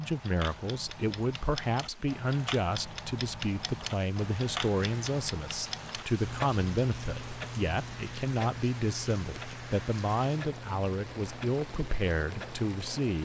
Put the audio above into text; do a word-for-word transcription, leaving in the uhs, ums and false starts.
of miracles, it would perhaps be unjust to dispute the claim of the historian Zosimus to the common benefit. Yet it cannot be dissembled that the mind of Alaric was ill prepared to receive